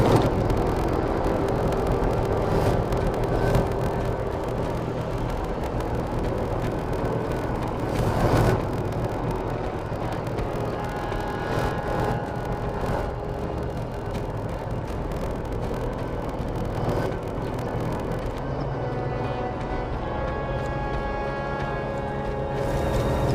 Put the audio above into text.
(no speech)